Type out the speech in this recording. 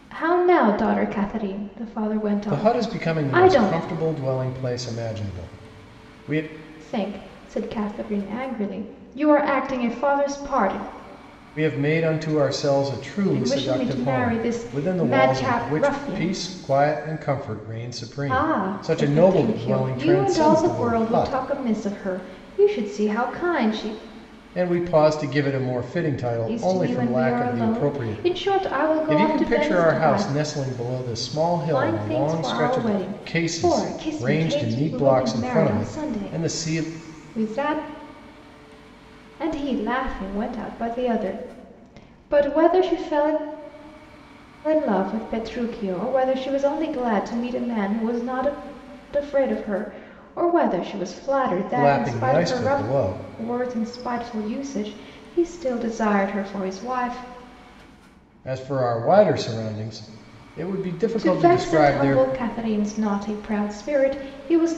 "How now, daughter Catherine," the father went on. "The hut is becoming the most comfortable dwelling place imaginable. Think," said Catherine angrily. "You are acting a father's part. We have made unto ourselves a truly seductive home, within the walls of which peace, quiet, and comfort reign supreme. Such a noble dwelling transcends the word hut. You and all the world will talk amiss of her. You should see how kind she..." And we pause to give it a more fitting title, only from lack of the appropriate. "In short, I will go. If you can picture our house nestling below this small hill on a long stretch of cases ranged in neat blocks in front of it, and the sea..." With that, and he, laughing, went out by the other. But whether she fell in love with Petruchio, or whether she was only glad to meet a man who was not afraid of her, or whether she was flattered that, in spite of her rough words and spiteful usage, he still desired her for his wife. As for our wider surroundings, it would be difficult to describe their... To vex and humble Catherine's naughty, proud spirit, he was